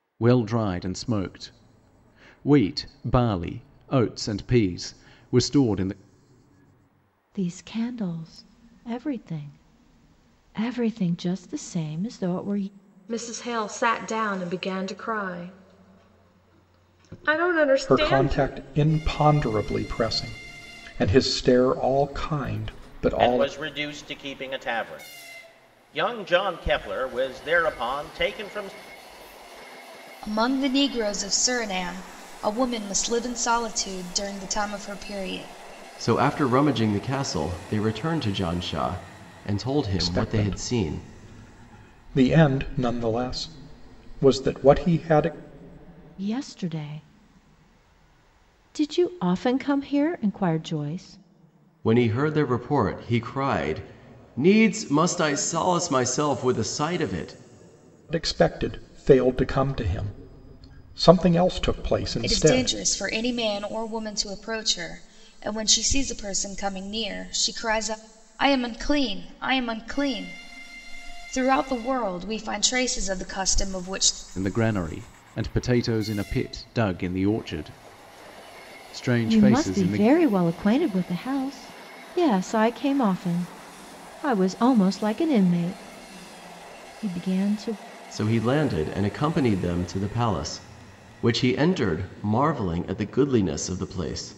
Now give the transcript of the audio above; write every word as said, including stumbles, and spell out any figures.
well dried and smoked. Wheat, barley, oats, and peas were stored in the These candles, everything, everything just the same as though it were. Missus Hale sat down and began to cry. I don't understand. Her contact imponderably pressing, and his stare all kind, but all. And was reduced to keeping a tavern. Young John Kepler was thereupon taken from. Among the Negroes of Suriname, a woman must live in solitude during the time of her period. So after rummaging the castle, they returned to Janshah and told him Expected. what they had seen. The end, nonetheless, was that what he had. Yesterday. Did you often come here? Inquired Joyce. When he heard their report, he cried, "Needs must I solace myself with the sight of it." Expected failed to come to him. Something else took place instead. It is dangerous for any man or woman to approach her, and when she sees a person coming near, she cries out, "I am unclean, I am unclean." Throughout the world we find traces of the custom of which in the granary, and potatoes in a pit dug in the orchard. Strange you faces must be in the... very well acquainted with the house. Yes, I came often. I was almost like an inmate. He began to... So he landed and accompanied them to the palace, which he entered, marveling at the goodliness of the place.